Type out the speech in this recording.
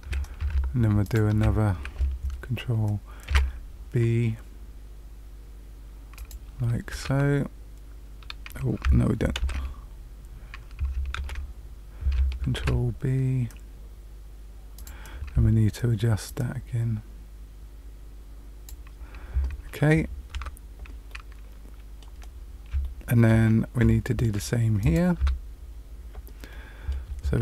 and then we'll do another Control B like so. Oh no, we don't. Control B, and we need to adjust that again. Okay, and then we need to do the same here.